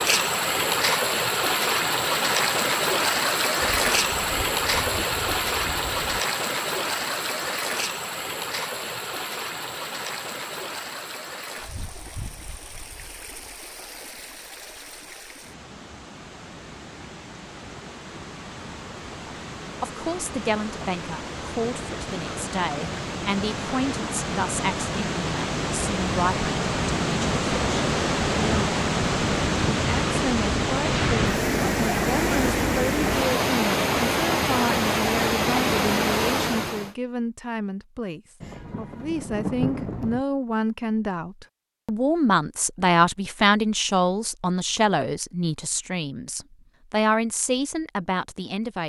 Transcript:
Of course, the gallant banker called for it the next day, and the acquaintance thus accidentally made soon ripened into mutual affection. Excellent question. One is very important. Consider and are divided in relation to a given time and place. Of this, I think, no one can doubt. In warm months, they are to be found in shoals on the shallows near to streams. They are in season about the end of April